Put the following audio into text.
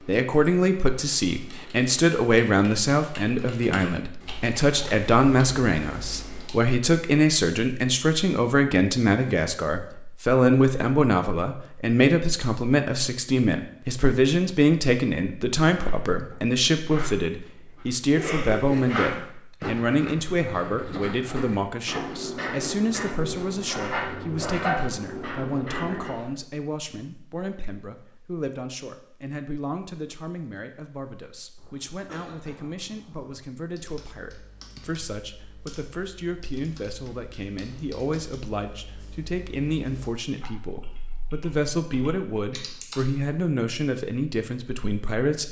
They accordingly put to sea, and stood away round the south end of the island, and touched at Don Mascarenhas, where he took in a surgeon, and stretching over again to Madagascar, fell in with Ambonavoula, and made up his complement of 60 men. His provisions being taken in, the time proper, and the ship well fitted, he steered for Babel Mandeb, and running into a harbour, waited for the Mocha ships. As soon as the purser was ashore, he was taken prisoner by one Tom Collins, a Welshman, born in Pembroke, who lived on shore, and had belonged to the charming Mary of Barbados, which went out with a commission, but was converted to a pirate. For such, with the first European vessel that came in, he always obliged to take in the unfortunate people, let the vessel be what it would, for he had no notion of any difference between pirates